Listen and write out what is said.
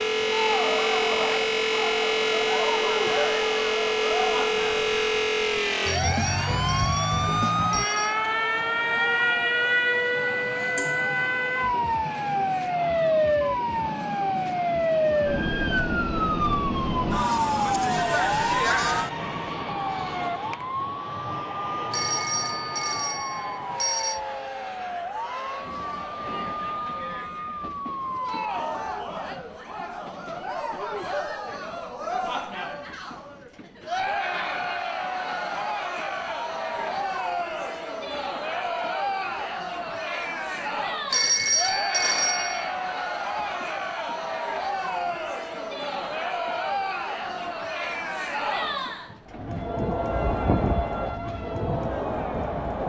(no speech)